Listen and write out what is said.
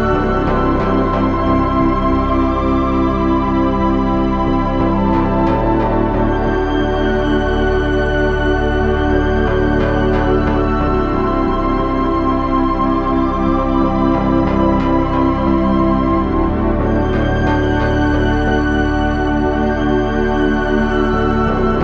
(no speech)